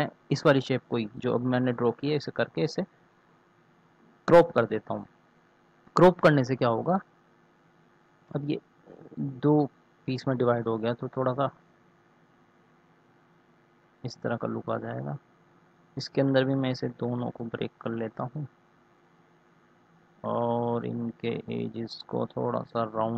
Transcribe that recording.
इस वाली शेप को ही जो अब मैंने ड्रॉ की है इसे करके इसे क्रॉप कर देता हूँ। क्रॉप करने से क्या होगा, अब ये 2 पीस में डिवाइड हो गया तो थोड़ा सा इस तरह का लुक आ जाएगा। इसके अंदर भी मैं इसे दोनों को ब्रेक कर लेता हूँ और इनके एजेस को थोड़ा सा राउंड